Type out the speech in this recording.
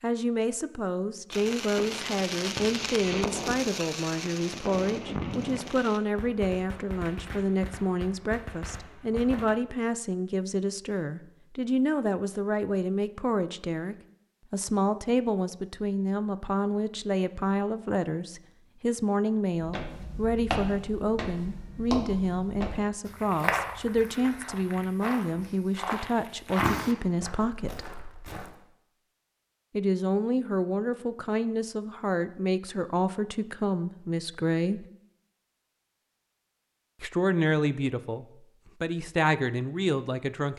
As you may suppose, Jane grows haggard and thin in spite of old Marjorie's porridge, which is put on every day after lunch for the next morning's breakfast, and anybody passing gives it a stir. Did you know that was the right way to make porridge, Derek? A small table was between them, upon which lay a pile of letters, his morning mail, ready for her to open, read to him, and pass across, should there chance to be one among them he wished to touch or to keep in his pocket. "It is only her wonderful kindness of heart makes her offer to come, Miss Grey." Extraordinarily beautiful, but he staggered and reeled like a drunken